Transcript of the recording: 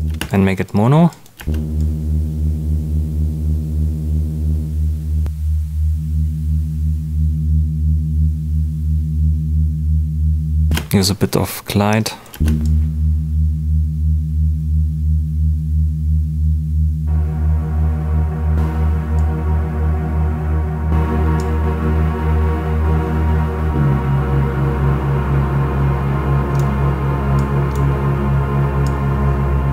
and make it mono. Use a bit of glide.